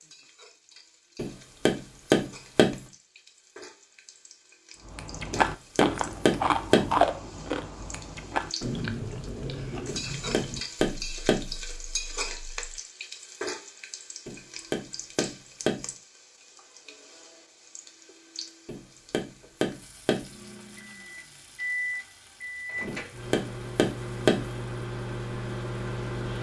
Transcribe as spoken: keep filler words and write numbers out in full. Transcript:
(no speech)